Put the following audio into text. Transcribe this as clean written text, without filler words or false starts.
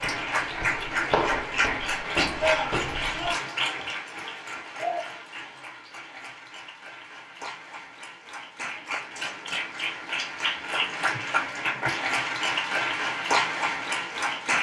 (no speech)